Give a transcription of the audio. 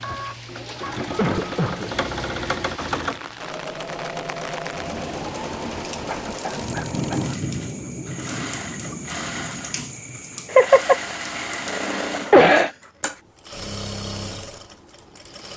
(no speech)